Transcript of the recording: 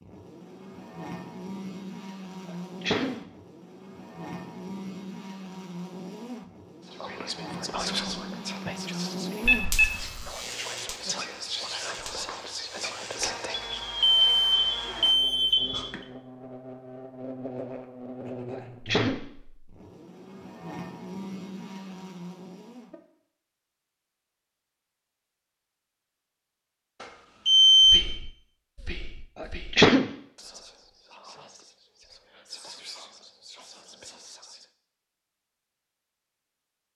(no speech)